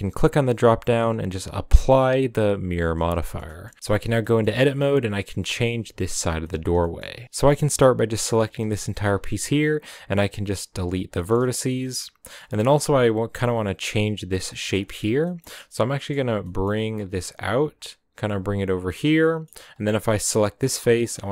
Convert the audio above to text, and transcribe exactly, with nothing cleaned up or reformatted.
You can click on the drop down and just apply the mirror modifier. So I can now go into edit mode and I can change this side of the doorway. So I can start by just selecting this entire piece here, and I can just delete the vertices. And then also I kind of want to change this shape here. So I'm actually going to bring this out, kind of bring it over here. And then if I select this face, I want